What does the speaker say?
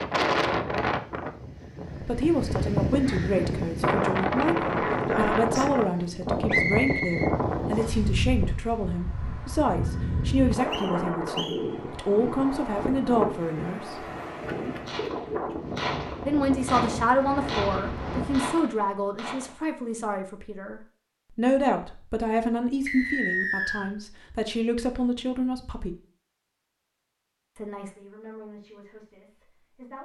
But he was starting up winter greatcoats for John McMichael, and had a towel around his head to keep his brain clear, and it seemed a shame to trouble him. Besides, she knew exactly what he would say. It all comes of having a dog for a nurse. Then Lindsay saw the shadow on the floor, looking so draggled, and she was frightfully sorry for Peter. No doubt, but I have an uneasy feeling, at times, that she looks upon the children as puppy, said nicely, remembering that she was hostess. Is that